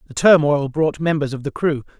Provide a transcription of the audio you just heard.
The turmoil brought members of the crew